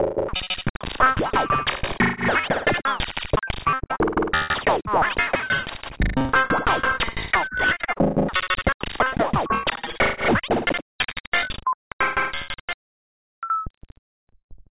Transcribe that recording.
(no speech)